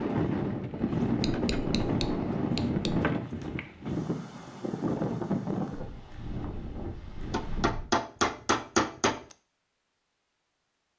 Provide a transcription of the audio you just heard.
(no speech)